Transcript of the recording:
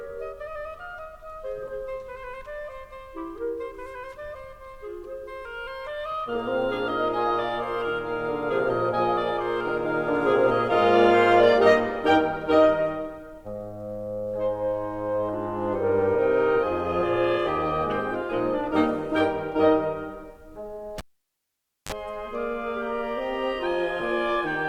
(no speech)